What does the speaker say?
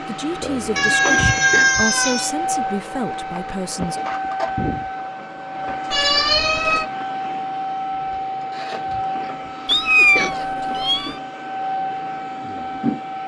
The duties of discretion are so sensibly felt by persons